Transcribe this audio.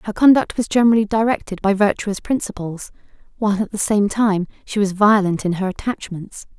Her conduct was generally directed by virtuous principles, while at the same time she was violent in her attachments.